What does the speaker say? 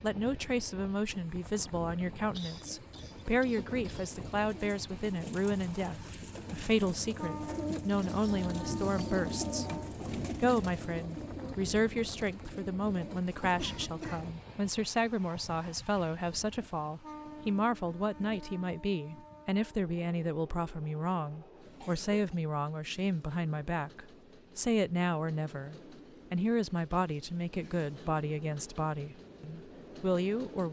Let no trace of emotion be visible on your countenance. Bear your grief as the cloud bears within it ruin and death, a fatal secret, known only when the storm bursts. Go, my friend. Reserve your strength for the moment when the crash shall come. When Sir Sagramore saw his fellow have such a fall, he marvelled what knight he might be, and if there be any that will proffer me wrong, or say of me wrong or shame behind my back, say it now or never, and here is my body to make it good body against body. Will you, or